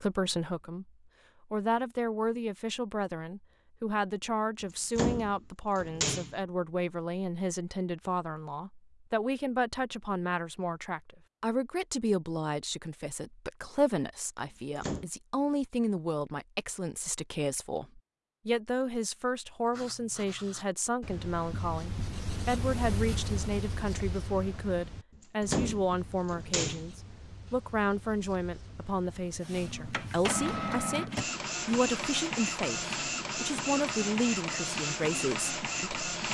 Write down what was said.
Clippers and Hookem, or that of their worthy official brethren who had the charge of suing out the pardons of Edward Waverley and his intended father-in-law, that we can but touch upon matters more attractive. I regret to be obliged to confess it, but cleverness, I fear, is the only thing in the world my excellent sister cares for. Yet though his first horrible sensations had sunk into melancholy, Edward had reached his native country before he could, as usual on former occasions, look round for enjoyment upon the face of nature. Elsie, I said, you are deficient in faith, which is one of the leading Christian graces.